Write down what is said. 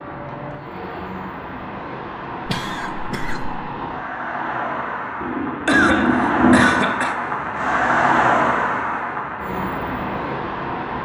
(no speech)